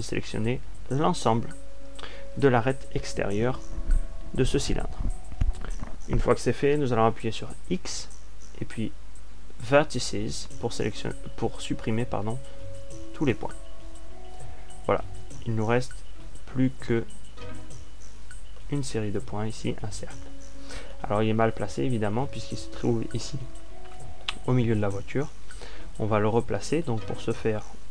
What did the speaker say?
sélectionner l'ensemble de l'arête extérieure de ce cylindre. Une fois que c'est fait, nous allons appuyer sur X et puis Vertices pour supprimer tous les points. Voilà, il nous reste plus que une série de points ici, un cercle. Alors il est mal placé évidemment puisqu'il se trouve ici au milieu de la voiture. On va le replacer, donc pour ce faire